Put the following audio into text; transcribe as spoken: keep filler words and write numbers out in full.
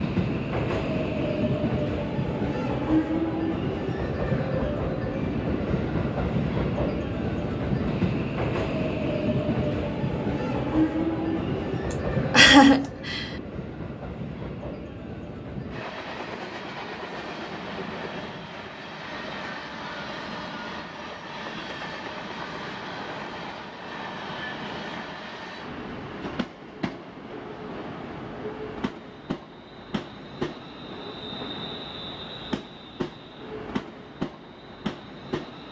(no speech)